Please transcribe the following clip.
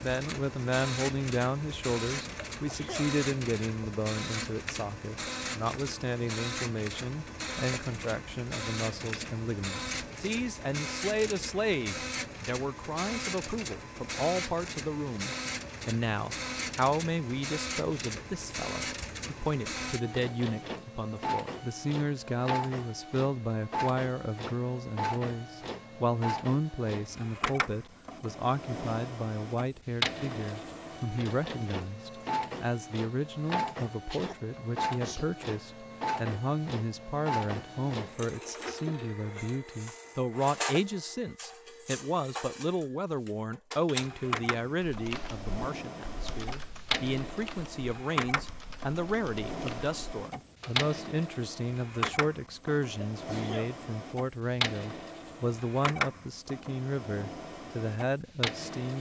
Then, with a man holding down his shoulders, we succeeded in getting the bone into its socket, notwithstanding the inflammation and contraction of the muscles and ligaments. Seize and slay the slave! There were cries of approval from all parts of the room. And now, how may we dispose of this fellow? He pointed to the dead eunuch upon the floor. The singers' gallery was filled by a choir of girls and boys, while his own place in the pulpit was occupied by a white-haired figure, whom he recognized as the original of a portrait which he had purchased and hung in his parlor at home for its singular beauty. Though wrought ages since, it was but little weather-worn, owing to the aridity of the Martian atmosphere, the infrequency of rains, and the rarity of dust storm. The most interesting of the short excursions we made from Fort Wrangell was the one up the Stickeen River to the head of Steam